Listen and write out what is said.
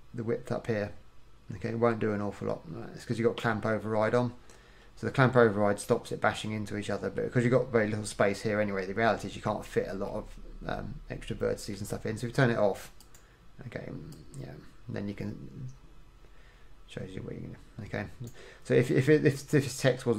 the width up here. Okay, it won't do an awful lot. It's because you've got clamp override on. So the clamp override stops it bashing into each other, but because you've got very little space here anyway, the reality is you can't fit a lot of extra vertices and stuff in. So if you turn it off, okay, yeah, then you can shows you what you're gonna. Okay, so if this text wasn't